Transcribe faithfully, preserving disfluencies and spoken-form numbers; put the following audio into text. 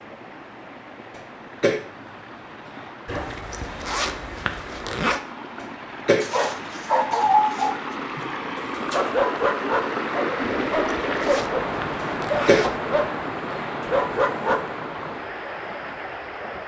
(no speech)